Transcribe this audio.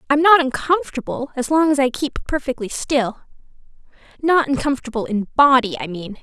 I'm not uncomfortable as long as I keep perfectly still. Not uncomfortable in body, I mean.